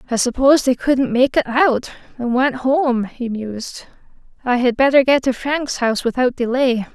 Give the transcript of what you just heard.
I suppose they couldn't make it out and went home, he mused. I had better get to Frank's house without delay.